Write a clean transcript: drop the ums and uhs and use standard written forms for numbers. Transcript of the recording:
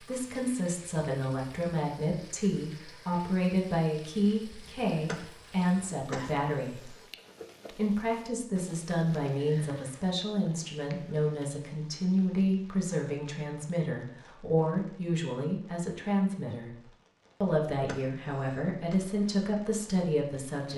This consists of an electromagnet, T, operated by a key, K, and separate battery. In practice, this is done by means of a special instrument known as a continuity-preserving transmitter, or usually as a transmitter. Of that year, however, Edison took up the study of the subject